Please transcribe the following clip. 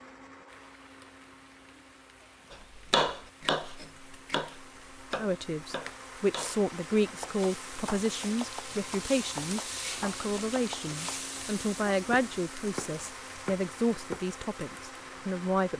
Imperatives, which sought the Greeks called propositions, refutations, and corroborations, until by a gradual process they have exhausted these topics and arrive at